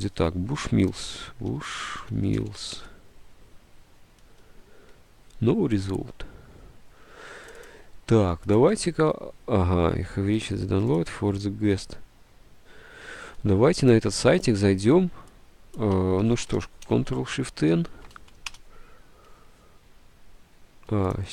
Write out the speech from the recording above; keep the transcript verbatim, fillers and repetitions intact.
Так, Bushmills. Bushmills. No result. Так, давайте-ка... Ага, I have reached the download for the guest. Давайте на этот сайтик зайдем. Uh, ну что ж, контрол шифт эн. А,